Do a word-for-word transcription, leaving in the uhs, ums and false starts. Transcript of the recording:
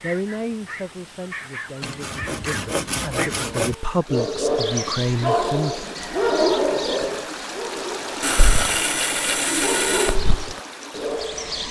There remain several centres of dangerous suspicion and the republics of Ukraine and